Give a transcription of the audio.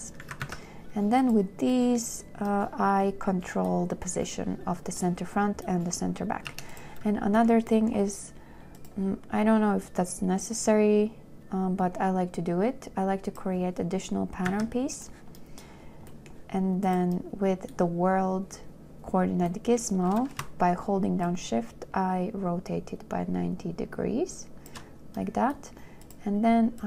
And then with these, I control the position of the center front and the center back. And another thing is, I don't know if that's necessary, but I like to do it. I like to create additional pattern piece. And then with the world coordinate gizmo, by holding down shift, I rotate it by 90 degrees, like that. And then